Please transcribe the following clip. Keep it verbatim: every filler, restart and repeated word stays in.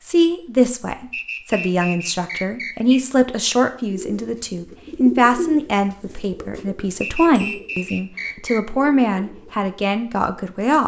"See, this way," said the young instructor, and he slipped a short fuse into the tube and fastened the end with paper and a piece of twine, till the poor man had again got a good way off.